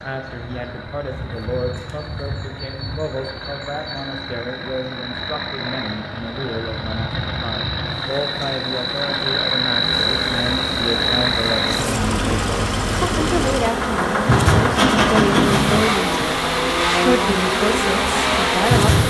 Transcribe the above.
After he had departed from the Lord, Cuthbert became provost of that monastery, where he instructed many in the rule of monastic life, both by the authority of the master and the example of his own disciples. Until late afternoon, the Lord was very busy. Shortly before 6, he got up,